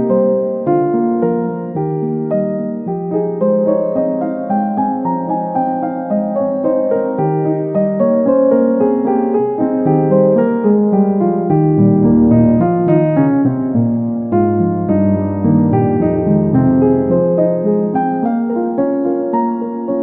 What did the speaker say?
(no speech)